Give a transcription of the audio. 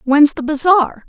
When's the bazaar?